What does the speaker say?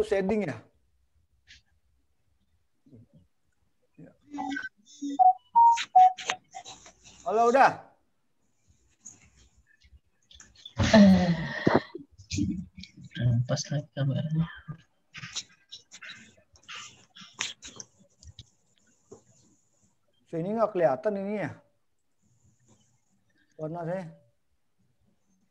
shading ya? Halo, udah? Pas lagi kameranya. Sini nggak kelihatan ini ya? Warna saya.